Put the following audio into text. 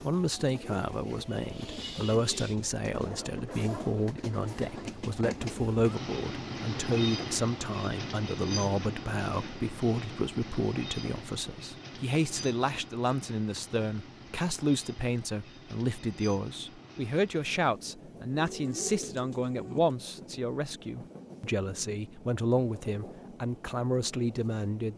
One mistake, however, was made. The lower studding sail, instead of being hauled in on deck, was let to fall overboard and towed some time under the larboard bow before it was reported to the officers. He hastily lashed the lantern in the stern, cast loose the painter, and lifted the oars. We heard your shouts, and Natty insisted on going at once to your rescue. Jealousy went along with him and clamorously demanded